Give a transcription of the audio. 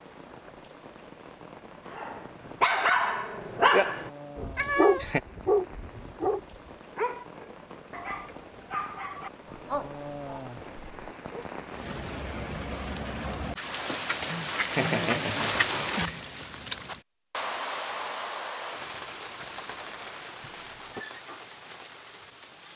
(no speech)